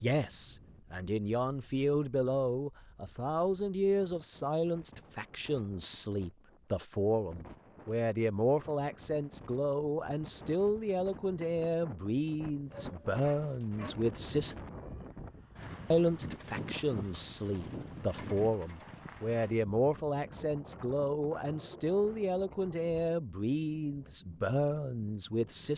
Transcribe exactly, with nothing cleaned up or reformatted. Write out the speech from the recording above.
Yes, and in yon field below, a thousand years of silenced factions sleep. The Forum, where the immortal accents glow, and still the eloquent air breathes, burns with sis- silenced factions sleep. The Forum, where the immortal accents glow, and still the eloquent air breathes, burns with sis-